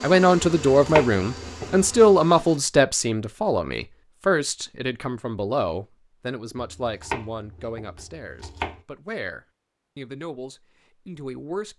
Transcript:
I went on to the door of my room, and still a muffled step seemed to follow me. First, it had come from below, then it was much like someone going upstairs. But where? Of the nobles into a worse